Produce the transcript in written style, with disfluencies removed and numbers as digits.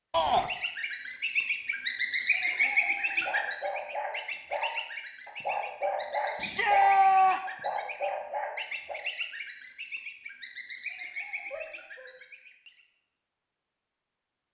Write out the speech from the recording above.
(no speech)